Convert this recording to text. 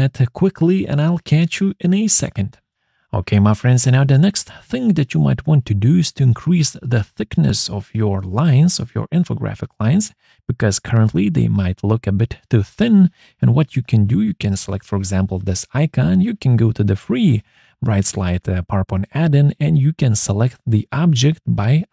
quickly, and I'll catch you in a second. Okay, my friends, and now the next thing that you might want to do is to increase the thickness of your lines, of your infographic lines, because currently they might look a bit too thin. And what you can do, you can select, for example, this icon. You can go to the free BrightSlide PowerPoint add-in, and you can select the object by